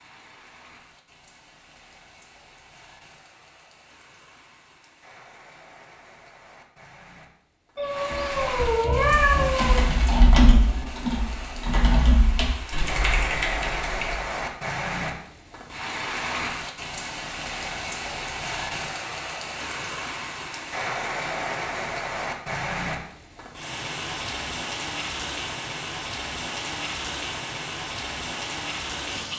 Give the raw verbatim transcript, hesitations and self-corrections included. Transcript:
(no speech)